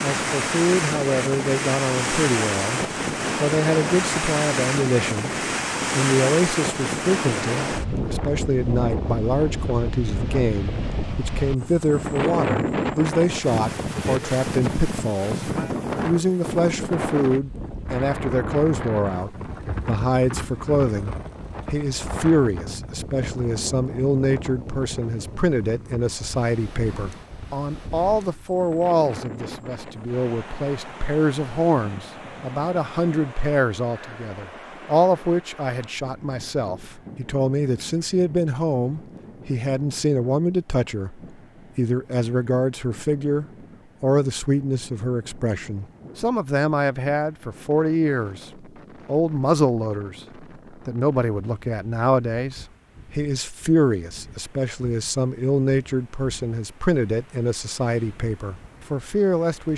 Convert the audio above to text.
As for food, however, they got on pretty well, for they had a good supply of ammunition, and the oasis was frequented, especially at night, by large quantities of game, which came thither for water, whose they shot, or trapped in pitfalls, using the flesh for food, and after their clothes wore out, the hides for clothing. He is furious, especially as some ill-natured person has printed it in a society paper. On all the 4 walls of this vestibule were placed pairs of horns, about 100 pairs altogether, all of which I had shot myself. He told me that since he had been home, he hadn't seen a woman to touch her, either as regards her figure or the sweetness of her expression. Some of them I have had for 40 years, old muzzle loaders that nobody would look at nowadays. He is furious, especially as some ill-natured person has printed it in a society paper, for fear lest we